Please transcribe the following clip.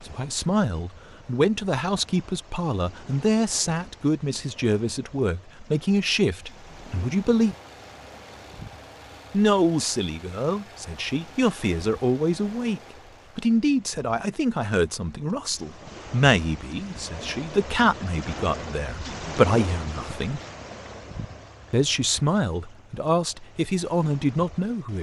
So I smiled and went to the housekeeper's parlour, and there sat good Mrs. Jervis at work, making a shift, and would you believe— "No, silly girl," said she, "your fears are always awake." "But indeed," said I think I heard something rustle." "Maybe," says she, "the cat may be got there, but I hear nothing." Then she smiled and asked if his honour did not know who